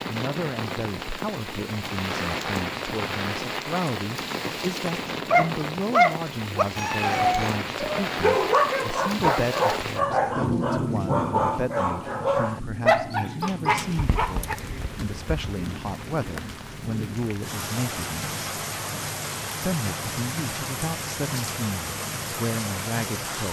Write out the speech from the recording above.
Another and very powerful influencing trend toward homosexuality is that in the low lodging houses they are obliged to equal, a single bed appears double to one with a bedmate whom perhaps he has never seen before, and especially in hot weather, when the rule is nakedness. Fenwick is a youth of about 17, wearing a ragged coat